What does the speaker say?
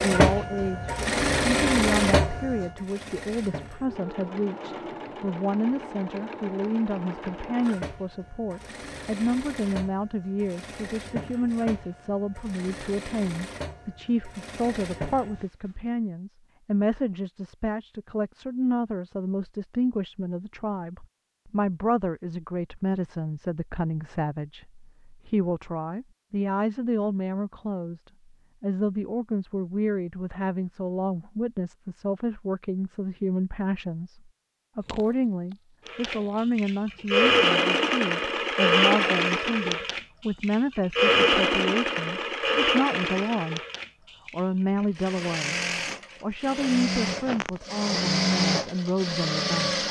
in old age, even beyond that period to which the oldest present had reached. The one in the center, who leaned on his companions for support, had numbered an amount of years to which the human race is seldom permitted to attain. The chief consulted apart with his companions, and messengers dispatched to collect certain others of the most distinguished men of the tribe. "My brother is a great medicine," said the cunning savage. "He will try?" The eyes of the old man were closed, as though the organs were wearied with having so long witnessed the selfish workings of the human passions. Accordingly, this alarming annunciation was received, as Magua intended, with manifest disappropriation, if not with alarm, or unmanly Delaware. Or shall they meet their friends with arms in their hands and robes on their backs?